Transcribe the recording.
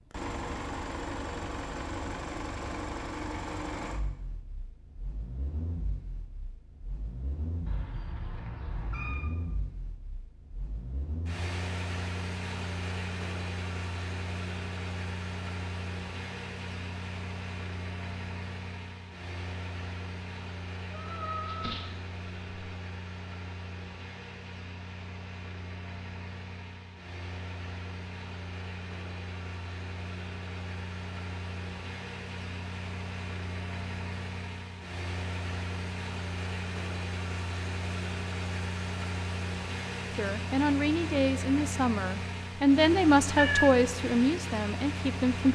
And on rainy days in the summer, and then they must have toys to amuse them and keep them contented.